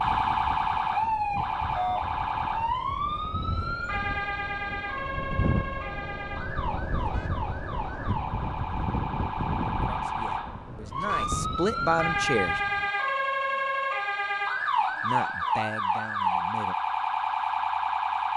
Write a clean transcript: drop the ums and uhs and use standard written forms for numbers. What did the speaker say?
Nice split bottom chairs. Not bagged down in the middle.